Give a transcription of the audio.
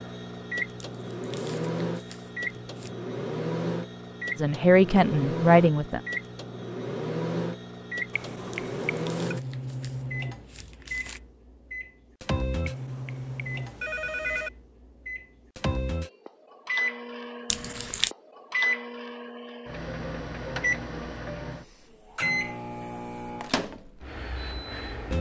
And Harry Kenton riding with them.